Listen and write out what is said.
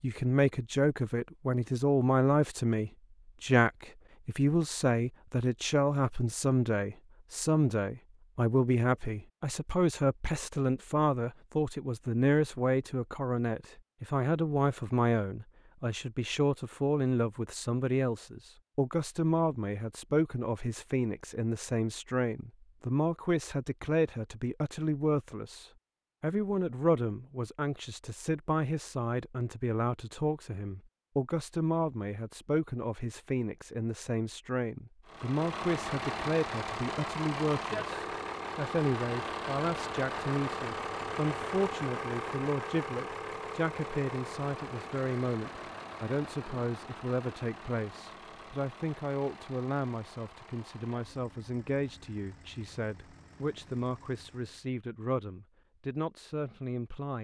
You can make a joke of it when it is all my life to me. Jack, if you will say that it shall happen some day, I will be happy. I suppose her pestilent father thought it was the nearest way to a coronet. If I had a wife of my own, I should be sure to fall in love with somebody else's. Augusta Mildmay had spoken of his phoenix in the same strain. The Marquis had declared her to be utterly worthless. Everyone at Rudham was anxious to sit by his side and to be allowed to talk to him. Augusta Mildmay had spoken of his phoenix in the same strain. The Marquis had declared her to be utterly worthless. At any rate, I'll ask Jack to meet you. Unfortunately for Lord Giblet, Jack appeared in sight at this very moment. I don't suppose it will ever take place, but I think I ought to allow myself to consider myself as engaged to you, she said, which the Marquis received at Rudham did not certainly imply